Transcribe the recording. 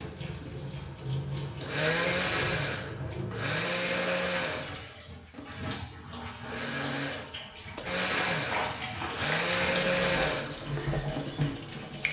(no speech)